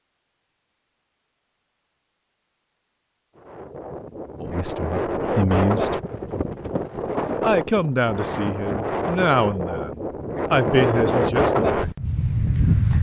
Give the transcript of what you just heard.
"Poor Esther," he mused. "I come down to see him now and then. I've been here since yesterday."